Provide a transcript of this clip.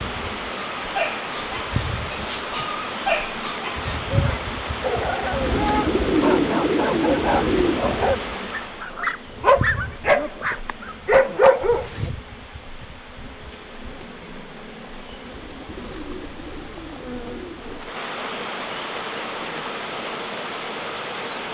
(no speech)